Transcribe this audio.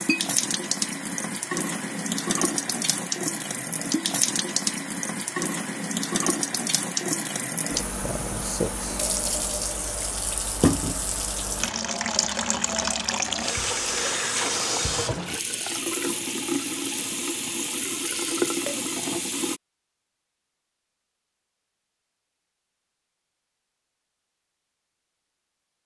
(no speech)